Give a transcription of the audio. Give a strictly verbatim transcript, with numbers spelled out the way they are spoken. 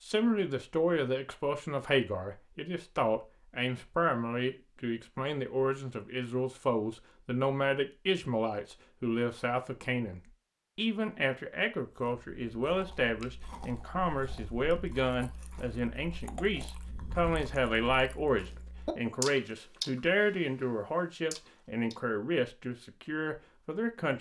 Similarly to the story of the expulsion of Hagar, it is thought aims primarily to explain the origins of Israel's foes, the nomadic Ishmaelites who live south of Canaan. Even after agriculture is well established and commerce is well begun, as in ancient Greece, colonies have a like origin, and courageous, who dare to endure hardships and incur risk to secure for their country